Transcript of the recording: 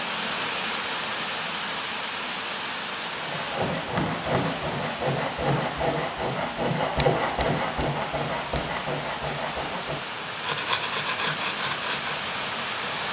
(no speech)